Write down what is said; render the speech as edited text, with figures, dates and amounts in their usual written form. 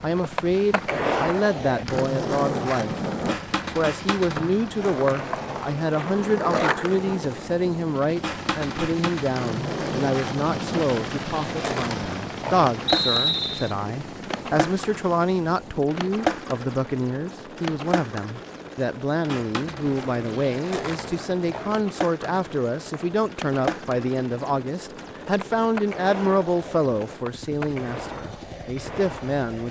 I am afraid I led that boy a dog's life, for as he was new to the work, I had 100 opportunities of setting him right and putting him down, and I was not slow to profit by them. "Dog, sir," said I, "has Mr. Trelawney not told you of the buccaneers?" He was one of them. "That Blandly, who, by the way, is to send a consort after us if we don't turn up by the end of August, had found an admirable fellow for sailing master. A stiff man